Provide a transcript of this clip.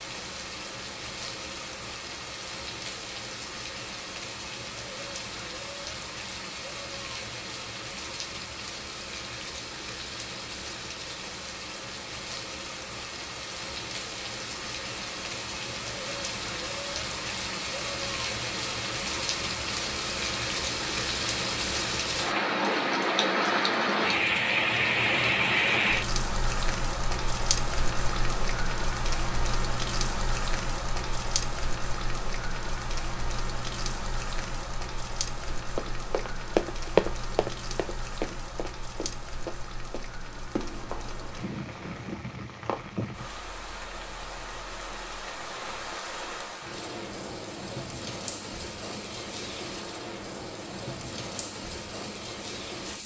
(no speech)